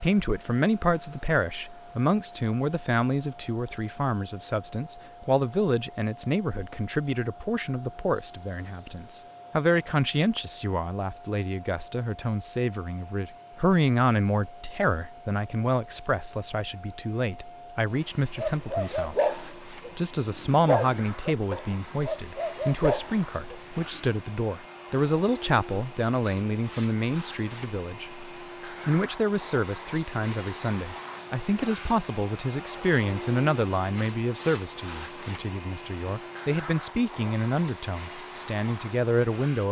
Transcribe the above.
came to it from many parts of the parish, amongst whom were the families of 2 or 3 farmers of substance, while the village and its neighborhood contributed a portion of the poorest of their inhabitants. "How very conscientious you are!" laughed Lady Augusta, her tone savoring of ridicule. Hurrying on in more terror than I can well express lest I should be too late, I reached Mr. Templeton's house, just as a small mahogany table was being hoisted into a spring cart which stood at the door. There was a little chapel down a lane leading from the main street of the village, in which there was service 3 times every Sunday. "I think it is possible that his experience in another line may be of service to you," continued Mr. Yorke. They had been speaking in an undertone, standing together at a window